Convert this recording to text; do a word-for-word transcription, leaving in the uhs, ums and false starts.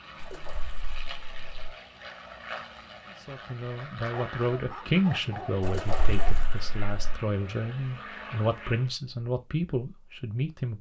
So to know by what road a king should go when he taketh his last royal journey, and what princes and what people should meet him